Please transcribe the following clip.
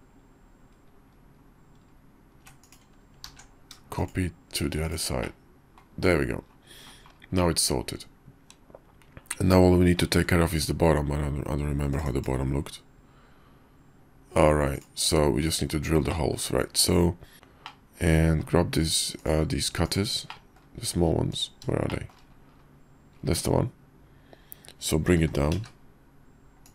Copy to the other side. There we go. Now it's sorted. And now all we need to take care of is the bottom. I don't remember how the bottom looked. Alright, so we just need to drill the holes, right? So, and grab these cutters, the small ones. Where are they? That's the one. So bring it down.